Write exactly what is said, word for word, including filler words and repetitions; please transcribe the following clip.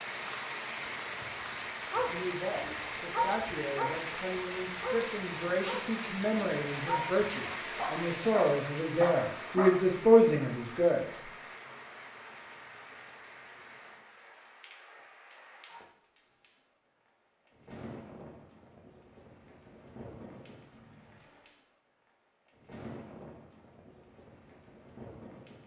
The statuary contains an inscription graciously commemorating his virtues and the sorrows of his heir, who is disposing of his goods.